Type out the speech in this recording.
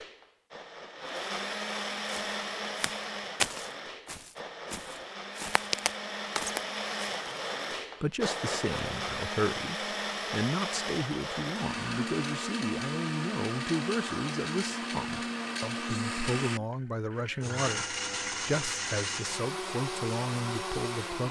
But just the same, I'll hurry, and not stay here too long, because you see, I only know 2 verses of this song. Being pulled along by the rushing water, just as the soap floats along and you pull the plug